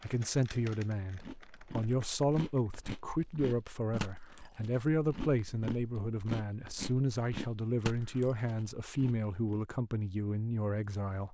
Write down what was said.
I consent to your demand, on your solemn oath to quit Europe forever, and every other place in the neighbourhood of man, as soon as I shall deliver into your hands a female who will accompany you in your exile.